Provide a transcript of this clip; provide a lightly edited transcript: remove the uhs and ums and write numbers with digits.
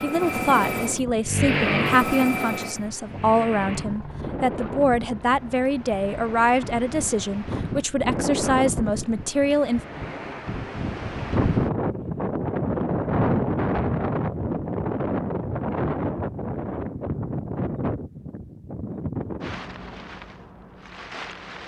He little thought, as he lay sleeping in happy unconsciousness of all around him, that the board had that very day arrived at a decision which would exercise the most material